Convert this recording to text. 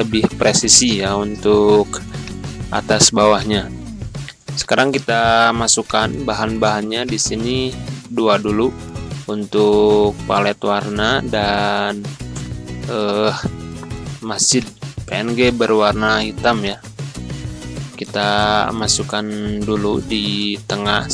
lebih presisi ya untuk atas bawahnya. Sekarang kita masukkan bahan-bahannya. Di sini 2 dulu untuk palet warna dan masjid PNG berwarna hitam ya. Kita masukkan dulu di tengah